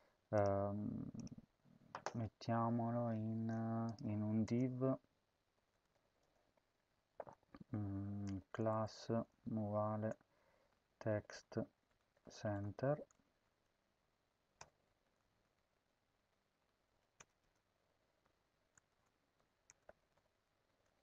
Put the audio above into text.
mettiamolo in un div class uguale text center,